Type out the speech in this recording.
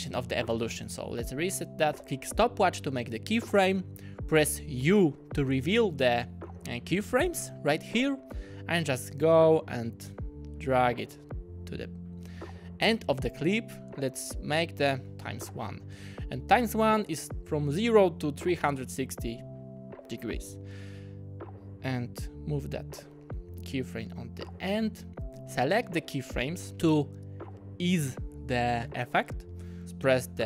of the evolution. So let's reset that, click stopwatch to make the keyframe, press U to reveal the keyframes right here, and just go and drag it to the end of the clip. Let's make the ×1, and ×1 is from 0 to 360 degrees, and move that keyframe on the end. Select the keyframes to ease the effect, press the